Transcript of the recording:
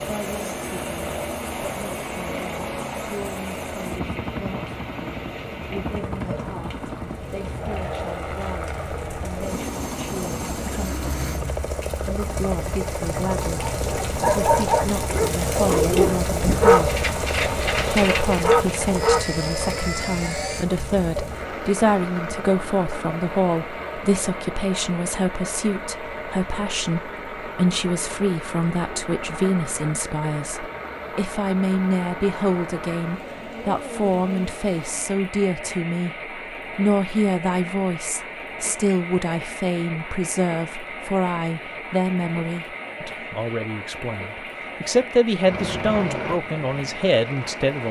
Lord gives them gladly, he seeks not for their folly any more than they have. Thereupon he sent to them a second time, and a third, desiring them to go forth from the hall. This occupation was her pursuit, her passion, and she was free from that which Venus inspires. If I may ne'er behold again that form and face so dear to me, nor hear thy voice, still would I fain preserve, for I, their memory. Already explained, except that he had the stones broken on his head instead of